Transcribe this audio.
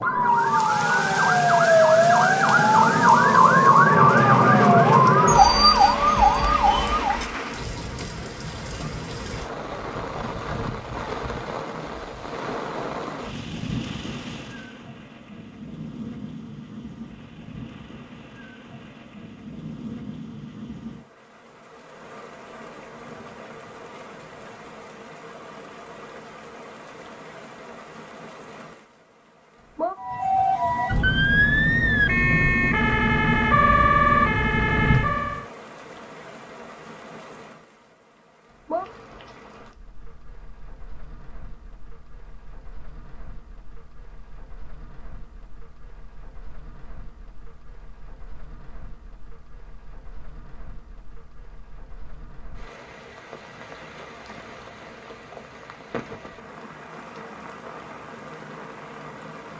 (no speech)